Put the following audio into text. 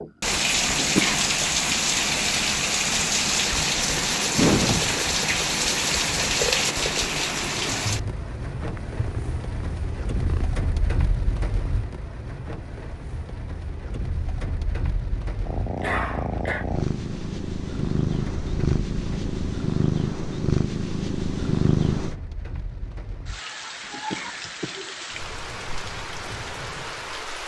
(no speech)